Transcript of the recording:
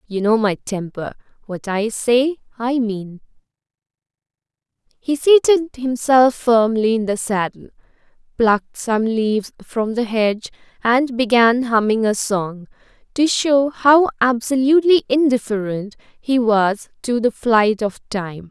You know my temper. What I say, I mean." He seated himself firmly in the saddle, plucked some leaves from the hedge, and began humming a song to show how absolutely indifferent he was to the flight of time.